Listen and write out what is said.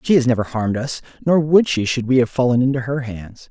She has never harmed us, nor would she should we have fallen into her hands.